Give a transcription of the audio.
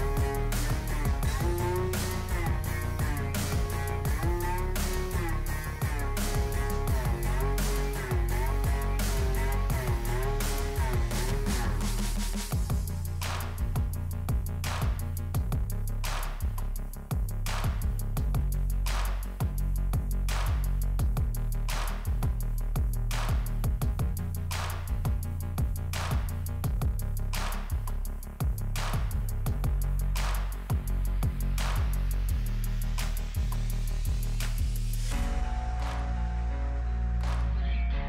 (no speech)